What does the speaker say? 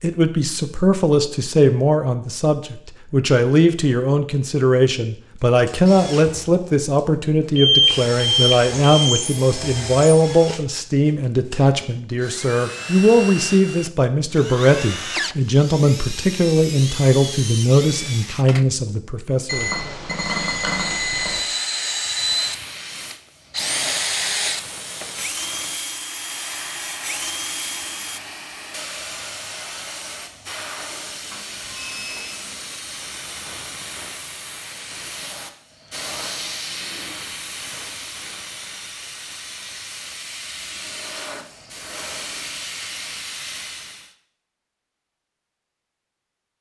It would be superfluous to say more on the subject, which I leave to your own consideration, but I cannot let slip this opportunity of declaring that I am with the most inviolable esteem and attachment, dear sir. You will receive this by Mr. Baretti, a gentleman particularly entitled to the notice and kindness of the professor.